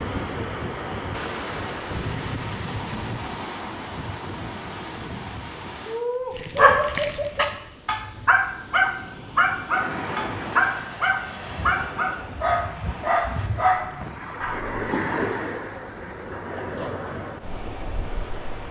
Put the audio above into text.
(no speech)